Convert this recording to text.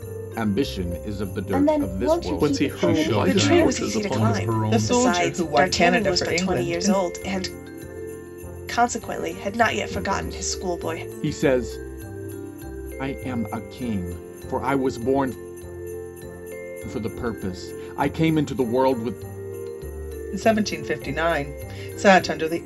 Ambition is of the dirt of this world. When he hurled the tree was easy to climb. Besides, D'Artagnan was but 20 years old, and consequently had not yet forgotten his schoolboy. He says, I am a king, for I was born for the purpose. I came into the world with... In 1759, sat under the